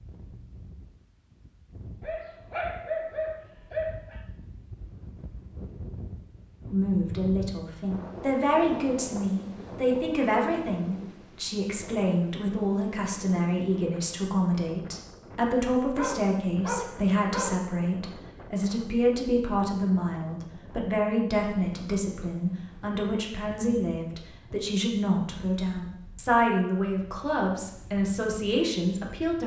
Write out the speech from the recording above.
moved a little faint. "They're very good to me. They think of everything," she exclaimed with all her customary eagerness to accommodate. At the top of the staircase they had to separate, as it appeared to be part of the mild but very definite discipline under which Pansy lived that she should not go down. Deciding the way of clubs and associations appealed to